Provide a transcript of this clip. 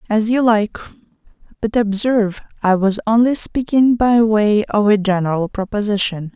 As you like. But observe, I was only speaking by way of a general proposition.